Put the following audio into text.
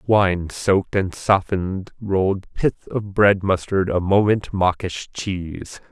Wine soaked and softened, rolled pith of bread mustard, a moment mawkish cheese.